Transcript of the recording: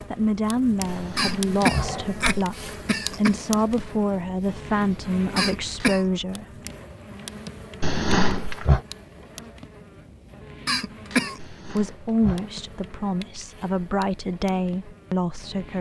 that Madame Mel had lost her pluck and saw before her the phantom of exposure. Was almost the promise of a brighter day, lost her courage.